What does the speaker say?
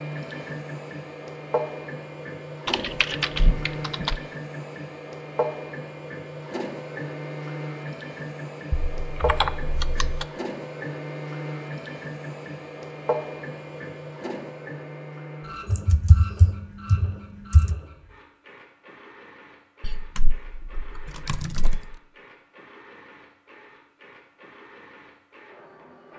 (no speech)